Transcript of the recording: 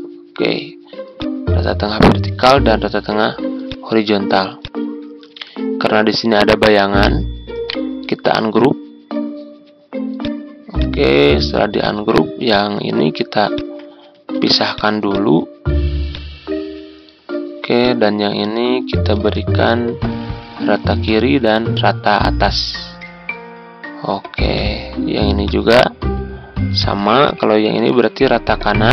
Oke, rata tengah vertikal dan rata tengah horizontal. Karena di sini ada bayangan, kita ungroup. Oke, setelah di ungroup, yang ini kita pisahkan dulu. Oke, dan yang ini kita berikan rata kiri dan rata atas. Oke, yang ini juga sama. Kalau yang ini berarti rata kanan,